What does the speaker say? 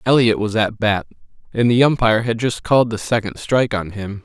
Elliott was at bat, and the umpire had just called the second strike on him